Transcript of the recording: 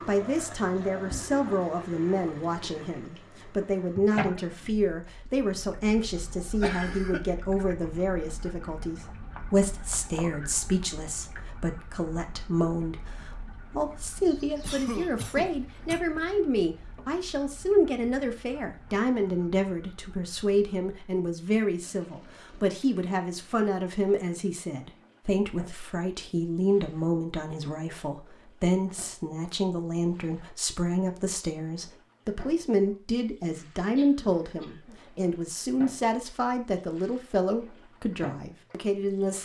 By this time, there were several of the men watching him, but they would not interfere. They were so anxious to see how he would get over the various difficulties. West stared, speechless, but Colette moaned, "Oh, Sylvia, but if you're afraid, never mind me. I shall soon get another fare." Diamond endeavored to persuade him and was very civil, but he would have his fun out of him, as he said. Faint with fright, he leaned a moment on his rifle, then, snatching the lantern, sprang up the stairs. The policeman did as Diamond told him, and was soon satisfied that the little fellow could drive. Located in the